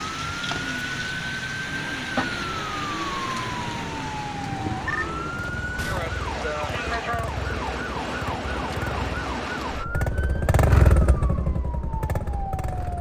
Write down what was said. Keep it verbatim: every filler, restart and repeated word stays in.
(no speech)